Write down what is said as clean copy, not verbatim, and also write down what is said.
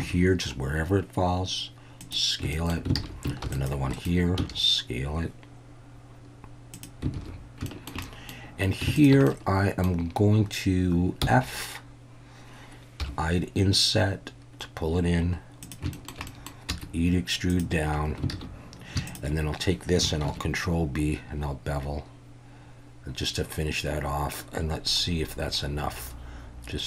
here, just wherever it falls, scale it. Another one here, scale it. And here I am going to F, I to inset to pull it in, E to extrude down, and then I'll take this and I'll Control B and I'll bevel just to finish that off, and let's see if that's enough. Just